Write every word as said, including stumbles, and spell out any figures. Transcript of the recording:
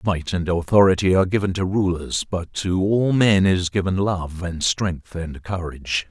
Might and authority are given to rulers, but to all men is given love and strength and courage.